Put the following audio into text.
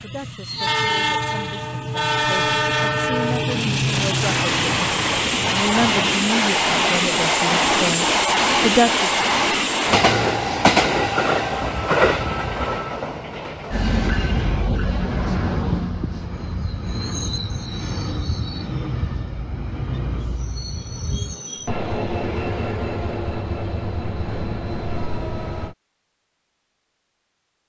The Duchess was always at some distance from the table, but had seen that her niece wore dresses with Mrs. Bennet, and remembered immediately what it was she had said. The Duchess